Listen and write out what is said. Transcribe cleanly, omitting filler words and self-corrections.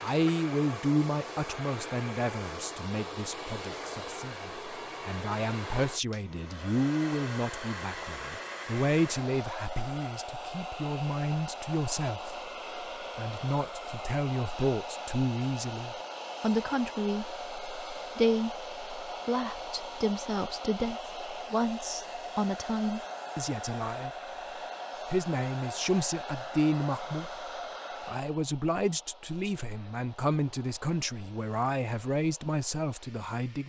I will do my utmost endeavors to make this project succeed, and I am persuaded you will not be backward. The way to live happy is to keep your mind to yourself, and not to tell your thoughts too easily. On the contrary, they laughed themselves to death once on a time. Is yet alive. His name is Shumsi ad-Din Mahmud. I was obliged to leave him and come into this country, where I have raised myself to the high dignity